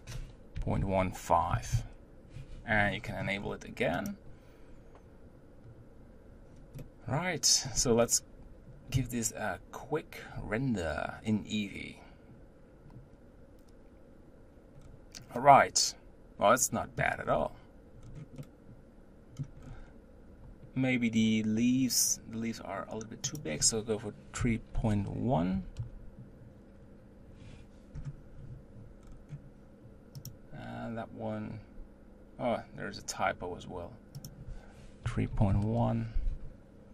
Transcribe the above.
0.15. And you can enable it again. Right, so let's give this a quick render in Eevee. Alright, well, it's not bad at all. Maybe the leaves are a little bit too big, so go for 3.1. And that one, oh, there's a typo as well. 3.1.